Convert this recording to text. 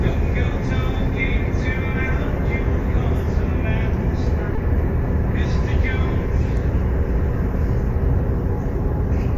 (no speech)